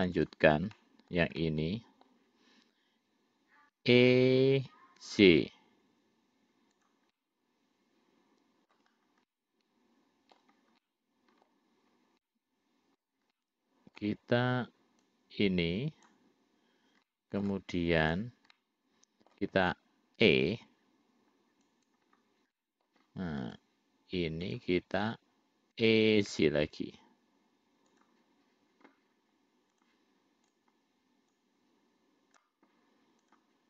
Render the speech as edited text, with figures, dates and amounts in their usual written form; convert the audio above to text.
lanjutkan yang ini EC. Kita ini, kemudian kita E. Nah, ini kita EC lagi.